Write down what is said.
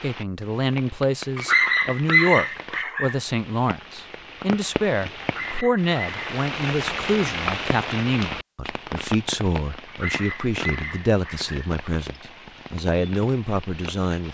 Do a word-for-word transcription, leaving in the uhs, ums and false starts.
escaping to the landing places of New York or the Saint Lawrence. In despair, poor Ned went into seclusion like Captain Nemo. Her feet sore, and she appreciated the delicacy of my presence. As I had no improper design with